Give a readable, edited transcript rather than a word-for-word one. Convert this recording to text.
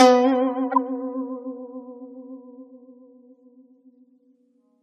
(no speech)